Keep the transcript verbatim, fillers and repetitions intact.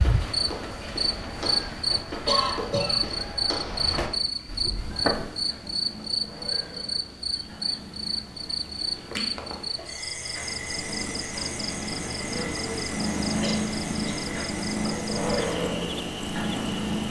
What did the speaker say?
(no speech)